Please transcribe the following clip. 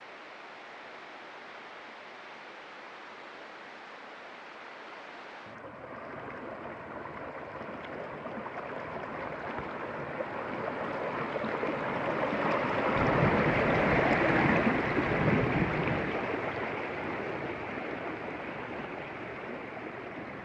(no speech)